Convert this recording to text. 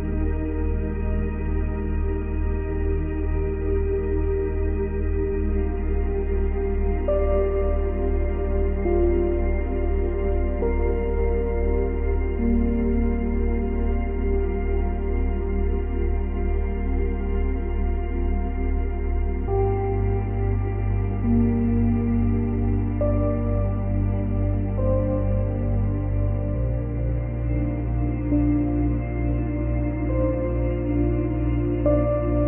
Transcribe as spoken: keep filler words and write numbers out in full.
(no speech)